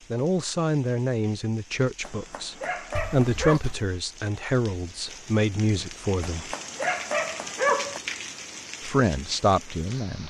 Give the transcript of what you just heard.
Then all signed their names in the church books, and the trumpeters and heralds made music for them. Friend stopped him and